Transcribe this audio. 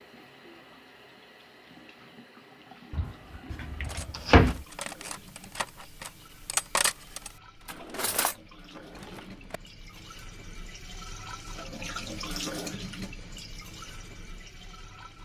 (no speech)